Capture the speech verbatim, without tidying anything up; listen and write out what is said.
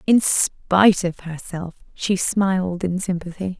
In spite of herself, she smiled in sympathy.